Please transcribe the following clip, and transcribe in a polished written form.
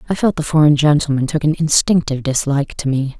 I felt the foreign gentleman took an instinctive dislike to me.